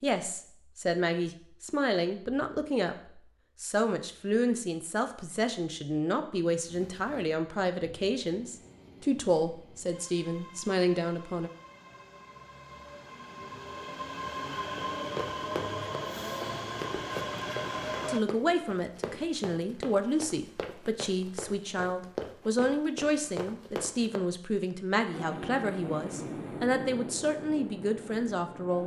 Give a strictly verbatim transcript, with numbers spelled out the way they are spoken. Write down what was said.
"Yes," said Maggie, smiling but not looking up. So much fluency and self-possession should not be wasted entirely on private occasions. "Too tall," said Stephen, smiling down upon her. To look away from it occasionally toward Lucy, but she, sweet child, was only rejoicing that Stephen was proving to Maggie how clever he was, and that they would certainly be good friends after all.